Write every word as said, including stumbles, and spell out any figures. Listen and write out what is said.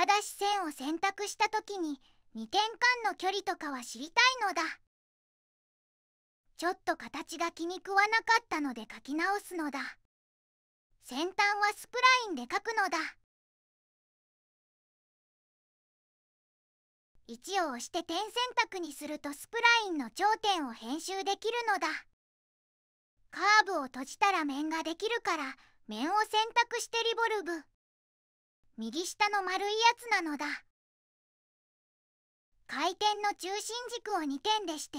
ただし線を選択したときににてんかんの距離とかは知りたいのだ。ちょっと形が気に食わなかったので書き直すのだ。先端はスプラインで書くのだ。いちを押して点選択にするとスプラインの頂点を編集できるのだ。カーブを閉じたら面ができるから面を選択してリボルブ。右下の丸いやつなのだ。回転の中心軸をにてんでして